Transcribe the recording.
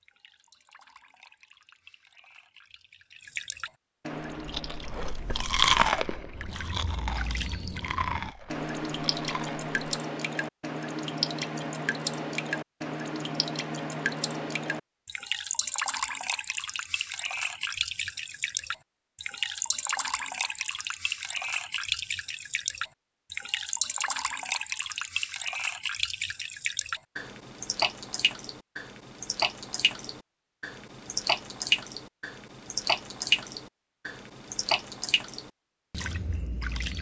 (no speech)